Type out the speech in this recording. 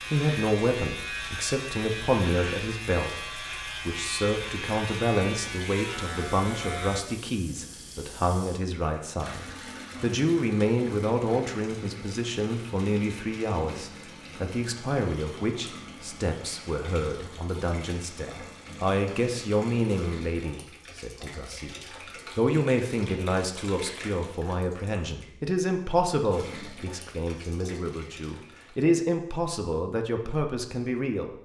He had no weapon, excepting a poniard at his belt, which served to counterbalance the weight of the bunch of rusty keys that hung at his right side. The Jew remained without altering his position for nearly 3 hours, at the expiry of which steps were heard on the dungeon stair. "I guess your meaning, lady," said Pontmercy, "though you may think it lies too obscure for my apprehension." "It is impossible," exclaimed the miserable Jew. "It is impossible that your purpose can be real."